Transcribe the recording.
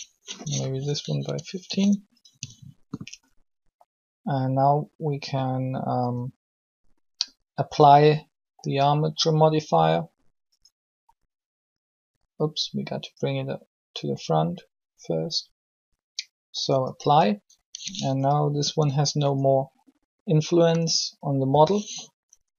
maybe this one by 15. And now we can apply the armature modifier. Oops, we got to bring it up to the front first. So apply, and now this one has no more influence on the model.